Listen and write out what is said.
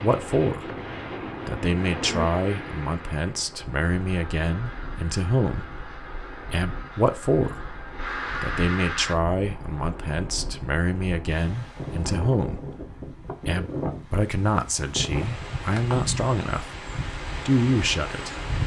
What for? That they may try a month hence to marry me again, and to whom? And what for? That they may try a month hence to marry me again, and to whom? And but I cannot, said she. I am not strong enough. Do you shut it.